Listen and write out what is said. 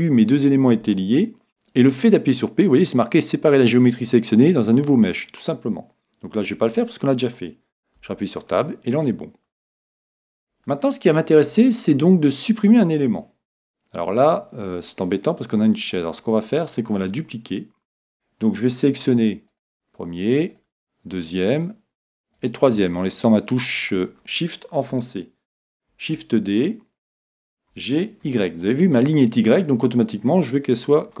mes deux éléments étaient liés. Et le fait d'appuyer sur P, vous voyez, c'est marqué séparer la géométrie sélectionnée dans un nouveau mesh, tout simplement. Donc là, je ne vais pas le faire parce qu'on l'a déjà fait. J'appuie sur Tab et là, on est bon. Maintenant, ce qui va m'intéresser, c'est donc de supprimer un élément. Alors là, c'est embêtant parce qu'on a une chaise. Alors ce qu'on va faire, c'est qu'on va la dupliquer. Donc je vais sélectionner premier, deuxième et troisième en laissant ma touche Shift enfoncée. Shift D, G, Y. Vous avez vu, ma ligne est Y, donc automatiquement, je veux qu'elle soit comme